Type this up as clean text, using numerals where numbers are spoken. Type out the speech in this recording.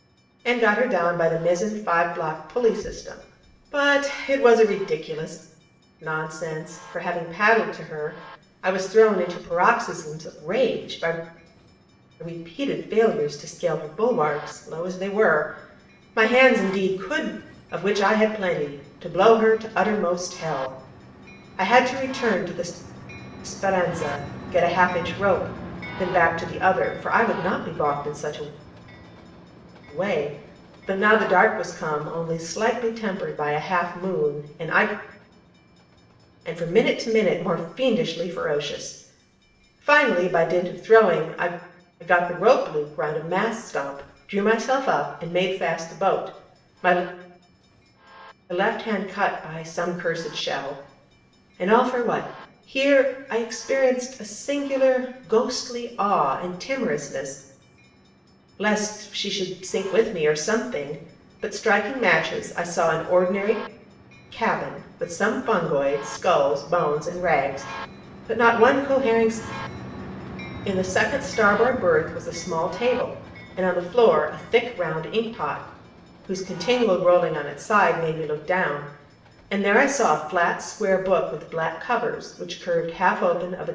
and got her down by the Mizzen 5-block pulley system. But it was a ridiculous nonsense, for having paddled to her, I was thrown into paroxysms of rage by repeated failures to scale her bulwarks, low as they were. My hands indeed could, of which I had plenty, to blow her to uttermost hell. I had to return to the Speranza, get a half-inch rope, then back to the other, for I would not be balked in such a way. But now the dark was come, only slightly tempered by a half-moon, and from minute to minute more fiendishly ferocious. Finally, by dint of throwing, I got the rope loop round a mast stump, drew myself up, and made fast the boat, my left hand cut by some cursed shell. And all for what? Here I experienced a singular, ghostly awe and timorousness, lest she should sink with me or something. But striking matches, I saw an ordinary cabin with some fungoids, skulls, bones, and rags, but not one cohering. In the second starboard berth was a small table, and on the floor a thick round ink pot, whose continual rolling on its side made me look down. And there I saw a flat, square book with black covers, which curved half open of